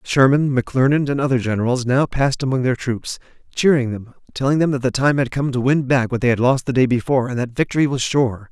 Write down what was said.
Sherman, McClernand, and other generals now passed among their troops, cheering them, telling them that the time had come to win back what they had lost the day before and that victory was sure.